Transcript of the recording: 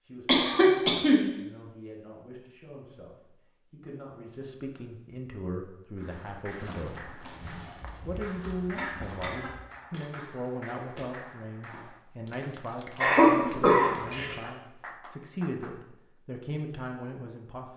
She was profoundly touched, even though he had not wished to show himself. He could not resist speaking into her through the half-open door. "What are you doing now, Cornwallis? You know this girl went out without rain, and 95 hard days today. 95. Succeeded it. There came a time when it was impossible.